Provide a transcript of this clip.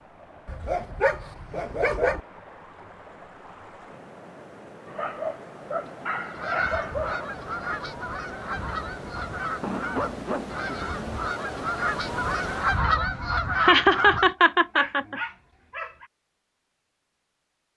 (no speech)